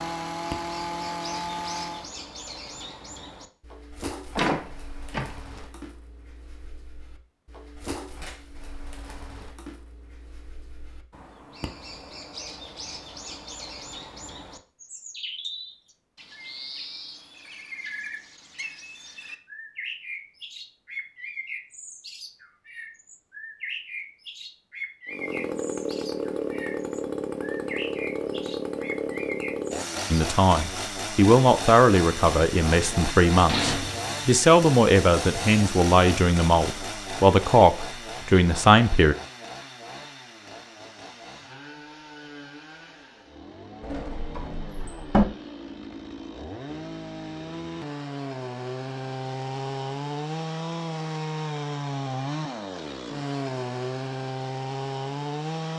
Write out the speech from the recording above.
The time. He will not thoroughly recover in less than 3 months. It is seldom or ever that hens will lay during the moult, while the cock during the same period.